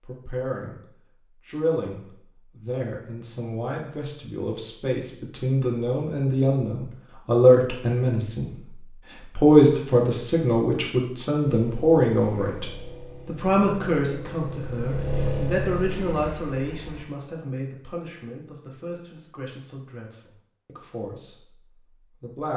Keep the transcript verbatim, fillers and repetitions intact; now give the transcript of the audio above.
preparing, drilling, there in some wide vestibule of space between the known and the unknown, alert and menacing, poised for the signal which would send them pouring over it. The primal curse had come to her, in that original isolation which must have made the punishment of the first transgression so dreadful. Force. The black